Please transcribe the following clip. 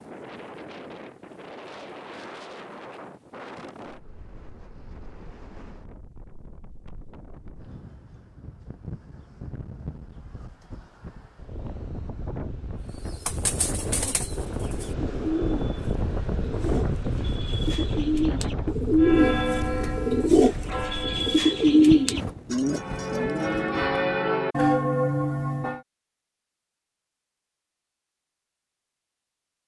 (no speech)